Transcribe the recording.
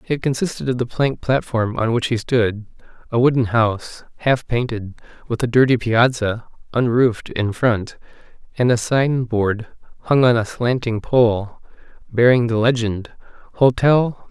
It consisted of the plank platform on which he stood, a wooden house, half-painted, with a dirty piazza, unroofed, in front, and a signboard hung on a slanting pole, bearing the legend, Hotel